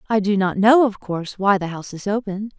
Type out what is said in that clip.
I do not know, of course, why the house is open.